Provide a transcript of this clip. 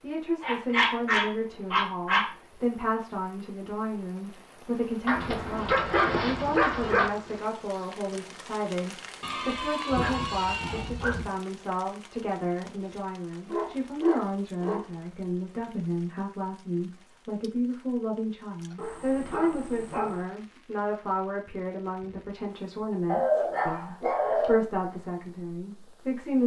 Beatrice listened for a minute or two in the hall, then passed on into the drawing room with a contemptuous laugh. As long as the domestic uproar wholly subsided, the first 11 o'clock, the sisters found themselves together in the drawing room. She flung her arms around his neck and looked up at him, half laughing, like a beautiful, loving child. Though the time was midsummer, not a flower appeared among the pretentious ornaments. Burst out the secretary, fixing the